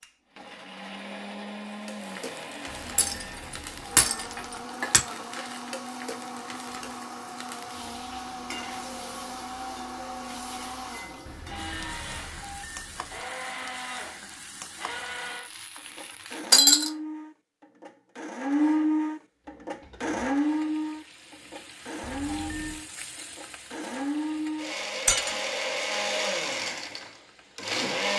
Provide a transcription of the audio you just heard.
(no speech)